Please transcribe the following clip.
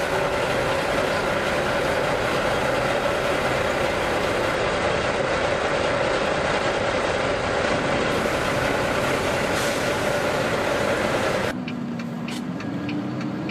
(no speech)